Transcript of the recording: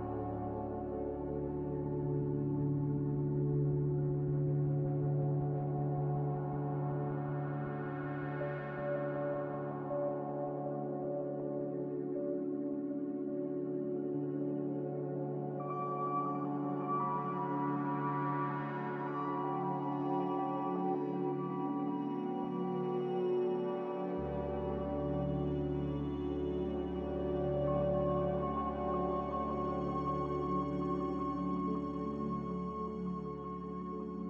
(no speech)